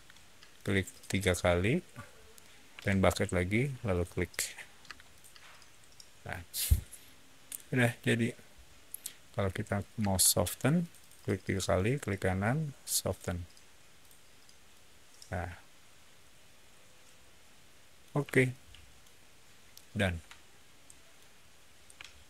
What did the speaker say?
klik 3 kali, dan bucket lagi, lalu klik. Nah, udah jadi. Kalau kita mau soften, klik 3 kali, klik kanan, soften. Nah, oke, done.